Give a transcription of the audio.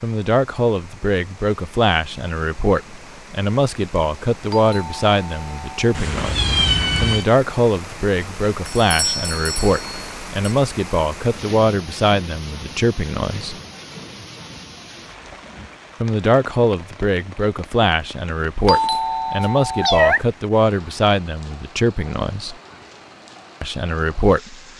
From the dark hull of the brig broke a flash and a report, and a musket ball cut the water beside them with a chirping noise. From the dark hull of the brig broke a flash and a report, and a musket ball cut the water beside them with a chirping noise. From the dark hull of the brig broke a flash and a report, and a musket ball cut the water beside them with a chirping noise. And a report,